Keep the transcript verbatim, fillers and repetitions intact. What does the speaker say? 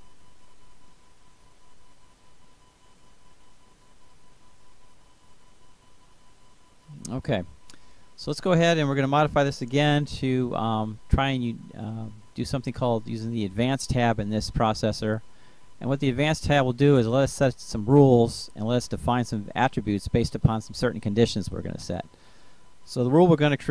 Okay, so let's go ahead and we're going to modify this again to um, try and uh, do something called using the Advanced tab in this processor. And what the Advanced tab will do is let us set some rules and let us define some attributes based upon some certain conditions we're going to set. So the rule we're going to